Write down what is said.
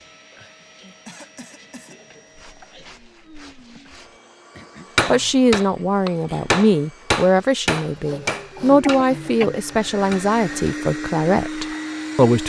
But she is not worrying about me, wherever she may be. Nor do I feel a special anxiety for Clarette. I wish